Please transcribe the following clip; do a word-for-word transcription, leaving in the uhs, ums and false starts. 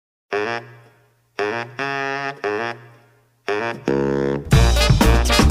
(no speech)